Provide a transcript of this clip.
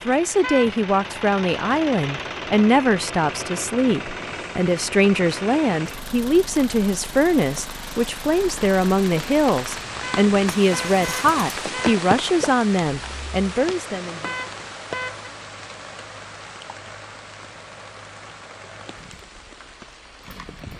Thrice a day he walks round the island and never stops to sleep. And if strangers land, he leaps into his furnace, which flames there among the hills. And when he is red hot, he rushes on them and burns them in his